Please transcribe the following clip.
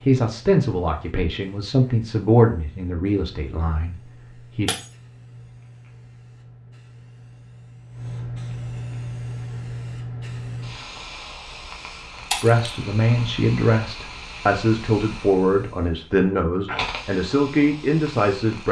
His ostensible occupation was something subordinate in the real estate line. Breast of the man she addressed, glasses tilted forward on his thin nose, and a silky, indecisive